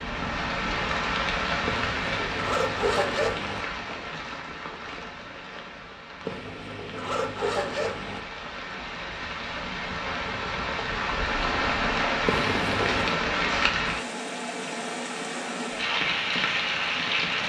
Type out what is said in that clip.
(no speech)